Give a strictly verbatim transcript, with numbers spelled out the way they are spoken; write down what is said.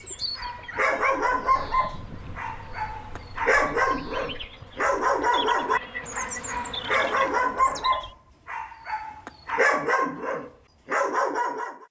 (no speech)